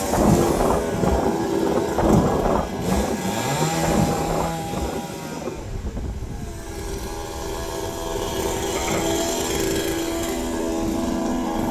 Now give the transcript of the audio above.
(no speech)